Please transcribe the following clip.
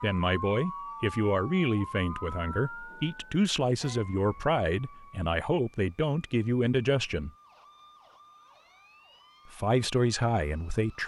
Then, my boy, if you are really faint with hunger, eat 2 slices of your pride, and I hope they don't give you indigestion. 5 stories high and with a